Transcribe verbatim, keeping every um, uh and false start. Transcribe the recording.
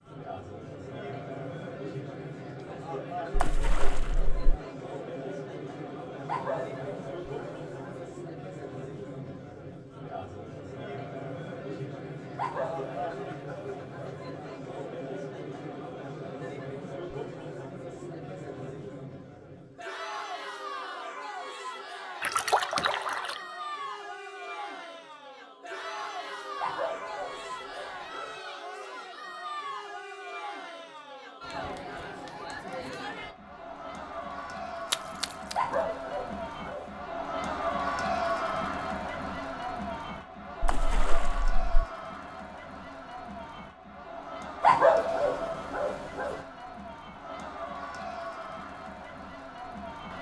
(no speech)